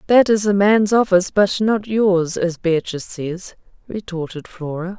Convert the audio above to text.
"That is a man's office, but not yours, as Beatrice says," retorted Flora.